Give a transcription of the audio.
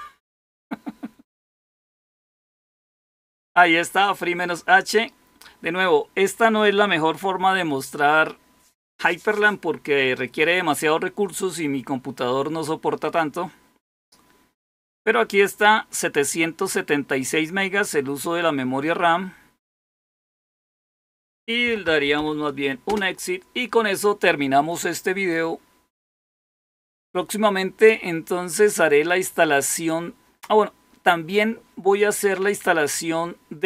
Ahí está, free-h. De nuevo, esta no es la mejor forma de mostrar Hyprland porque requiere demasiados recursos y mi computador no soporta tanto. Pero aquí está 776 megas el uso de la memoria RAM. Y daríamos más bien un exit. Y con eso terminamos este video. Próximamente entonces haré la instalación. Bueno, también voy a hacer la instalación de